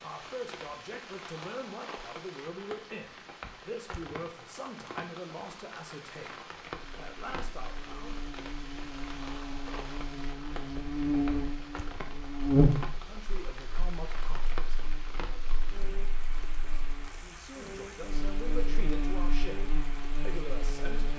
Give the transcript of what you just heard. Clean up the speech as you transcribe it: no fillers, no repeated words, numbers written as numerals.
Our first object was to learn what part of the world we were in. This we were for some time at a loss to ascertain. At last I found the country of the Kalmuck continent. He soon joined us, and we retreated to our ship. Regular ascent,